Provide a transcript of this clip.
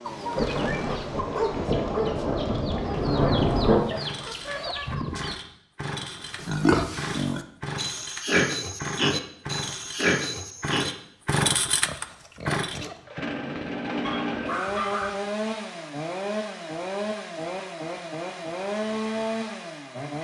(no speech)